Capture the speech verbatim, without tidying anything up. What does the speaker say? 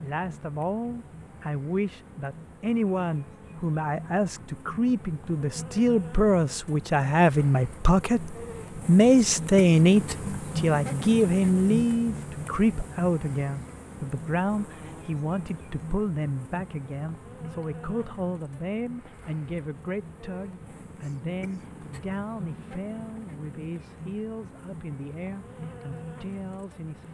Last of all, I wish that anyone whom I ask to creep into the steel purse which I have in my pocket may stay in it till I give him leave to creep out again. With the ground, he wanted to pull them back again, so he caught hold of them and gave a great tug, and then down he fell with his heels up in the air and tails in his